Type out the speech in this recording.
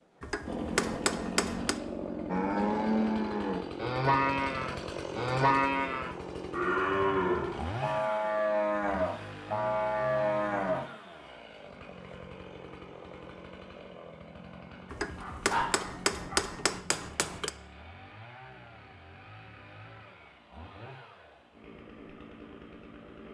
(no speech)